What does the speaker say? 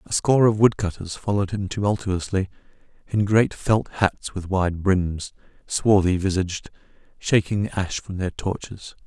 A score of woodcutters followed him tumultuously, in great felt hats with wide brims, swarthy-visaged, shaking ash from their torches.